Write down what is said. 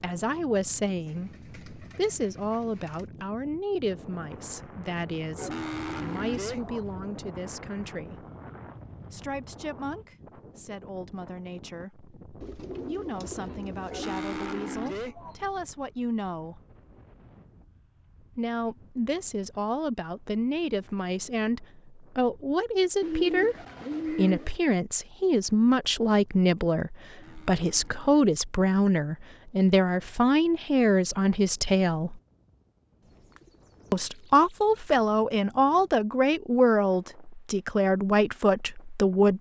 As I was saying, this is all about our native mice, that is, mice who belong to this country. Striped Chipmunk, said Old Mother Nature, you know something about Shadow the Weasel. Tell us what you know. Now, this is all about the native mice and, what is it, Peter? In appearance, he is much like Nibbler, but his coat is browner, and there are fine hairs on his tail. Most awful fellow in all the great world, declared Whitefoot the Wood